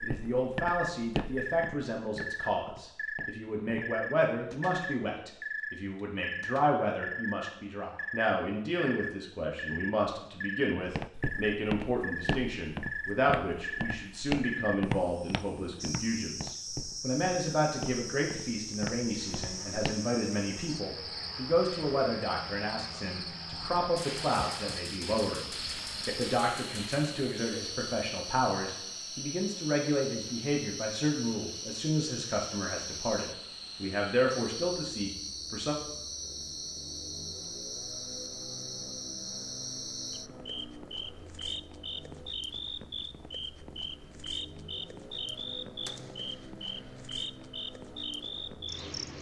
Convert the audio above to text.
It is the old fallacy that the effect resembles its cause. If you would make wet weather, you must be wet. If you would make dry weather, you must be dry. Now, in dealing with this question, we must, to begin with, make an important distinction, without which we should soon become involved in hopeless confusions. When a man is about to give a great feast in the rainy season and has invited many people, he goes to a weather doctor and asks him to prop up the clouds that may be lowering. If the doctor consents to exert his professional powers, he begins to regulate his behavior by certain rules as soon as his customer has departed. We have therefore still to see for some...